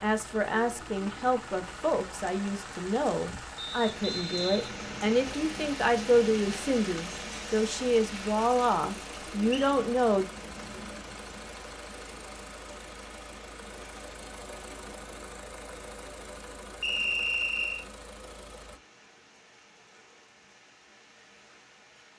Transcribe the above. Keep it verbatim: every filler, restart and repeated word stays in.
As for asking help of folks I used to know, I couldn't do it. And if you think I'd go to Lucindy, though she is well off, you don't know.